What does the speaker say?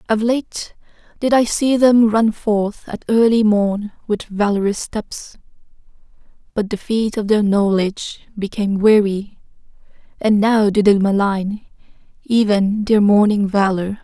Of late did I see them run forth at early morn with valorous steps. But the feet of their knowledge became weary, and now do they malign even their morning valor.